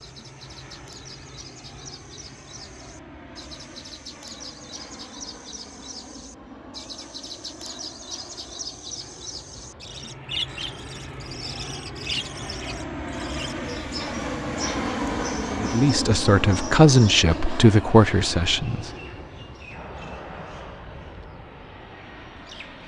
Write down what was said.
At least a sort of cousinship to the quarter sessions.